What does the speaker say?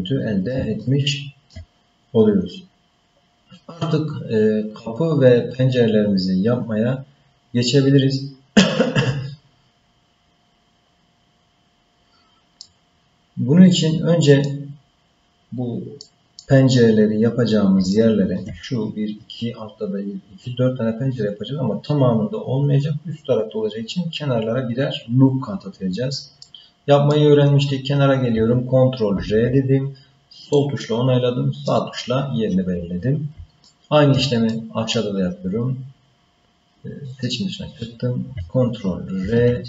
elde etmiş oluyoruz. Artık kapı ve pencerelerimizi yapmaya geçebiliriz. Bunun için önce bu pencereleri yapacağımız yerlere şu 1, 2, altta da 2, 4 tane pencere yapacağız ama tamamında olmayacak. Üst tarafta olacağı için kenarlara birer loop kat atacağız. Yapmayı öğrenmiştik. Kenara geliyorum. Ctrl R dedim. Sol tuşla onayladım. Sağ tuşla yerini belirledim. Aynı işlemi aşağıda da yapıyorum. Seçim dışına çıktım. Ctrl R